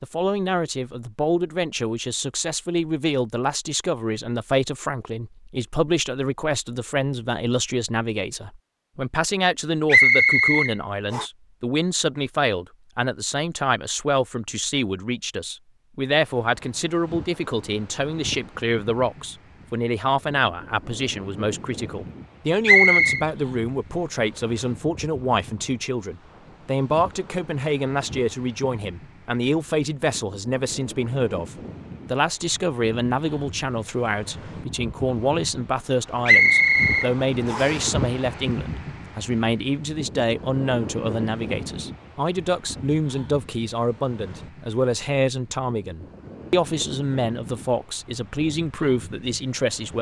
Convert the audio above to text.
The following narrative of the bold adventure which has successfully revealed the last discoveries and the fate of Franklin is published at the request of the friends of that illustrious navigator. When passing out to the north of the Kerguelen Islands, the wind suddenly failed, and at the same time a swell from to seaward reached us. We therefore had considerable difficulty in towing the ship clear of the rocks. For nearly half an hour our position was most critical. The only ornaments about the room were portraits of his unfortunate wife and 2 children. They embarked at Copenhagen last year to rejoin him, and the ill-fated vessel has never since been heard of. The last discovery of a navigable channel throughout, between Cornwallis and Bathurst Islands, though made in the very summer he left England, has remained even to this day unknown to other navigators. Eider ducks, looms and dovekies are abundant, as well as hares and ptarmigan. The officers and men of the Fox is a pleasing proof that this interest is well